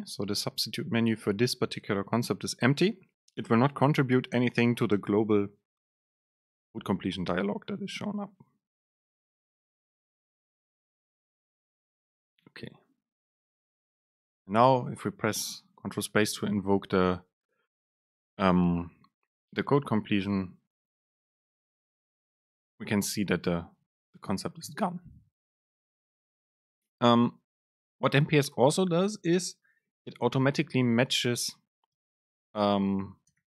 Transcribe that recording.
So the substitute menu for this particular concept is empty. It will not contribute anything to the global code completion dialog that is shown up. Okay. Now, if we press Ctrl Space to invoke the code completion, we can see that the concept is gone. What MPS also does is it automatically matches